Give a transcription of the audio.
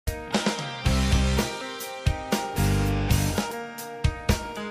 (no speech)